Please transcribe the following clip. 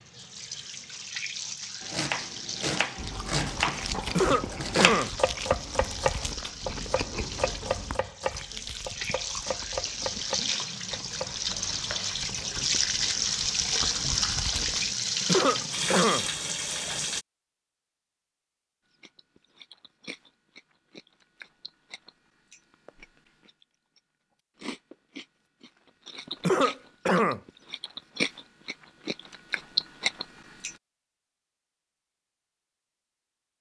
(no speech)